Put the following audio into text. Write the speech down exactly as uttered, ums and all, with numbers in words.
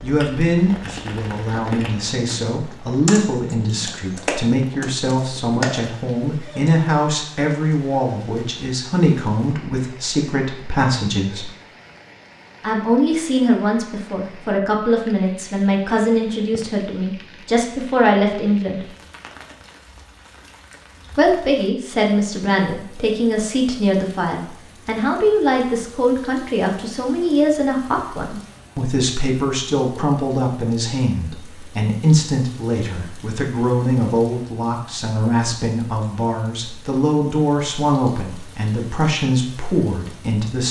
You have been, if you will allow me to say so, a little indiscreet to make yourself so much at home in a house every wall of which is honeycombed with secret passages. I've only seen her once before, for a couple of minutes, when my cousin introduced her to me, just before I left England. "Well, Peggy," said Mister Brandon, taking a seat near the fire, "and how do you like this cold country after so many years in a hot one?" With his paper still crumpled up in his hand, an instant later, with a groaning of old locks and a rasping of bars, the low door swung open, and the Prussians poured into the